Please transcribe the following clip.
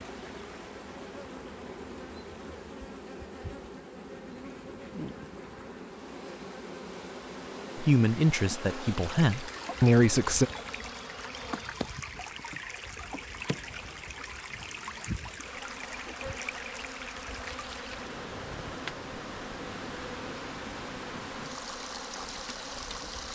human interest that people have. Nearly success.